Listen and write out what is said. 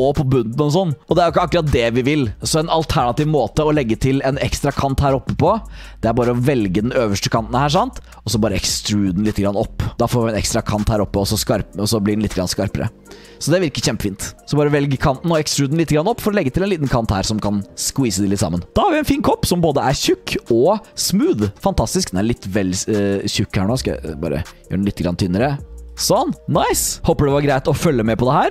og på bunnen og sånn. Og det er jo ikke akkurat det vi vil. Så en alternativ måte å legge til en ekstra kant her oppe på, det er bare å velge den øverste kanten her, sant? Og så bare extrude den litt grann opp. Da får vi en ekstra kant her oppe, og så blir den litt grann skarpere. Så det virker kjempefint. Så bare velg kanten og extrude den litt grann opp for å legge til en liten kant her som kan squeeze de litt sammen. Da har vi en fin kopp som både er tjukk og smooth. Fantastisk. Den er litt vel tjukk her nå. Skal jeg bare gjøre den litt grann tynnere. Sånn, nice! Håper det var greit å følge med på det her.